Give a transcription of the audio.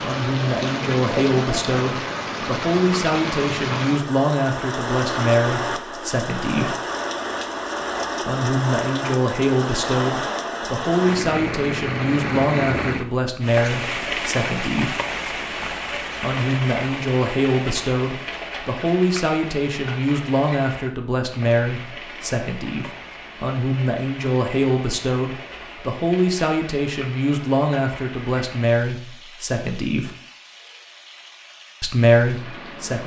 whom the angel hail bestowed the holy salutation used long after to Blessed Mary, second Eve. On whom the angel hail bestowed the holy salutation used long after to Blessed Mary, second Eve. On whom the angel hail bestowed the holy salutation used long after to Blessed Mary, second Eve. On whom the angel hail bestowed the holy salutation used long after to Blessed Mary, second Eve. Blessed Mary, second